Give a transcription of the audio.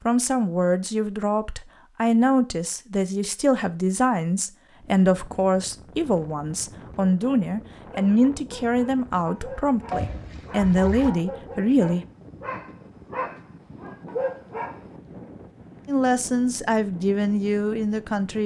From some words you've dropped, I notice that you still have designs, and of course evil ones, on Dunya and mean to carry them out promptly. And the lady really... In lessons I've given you in the country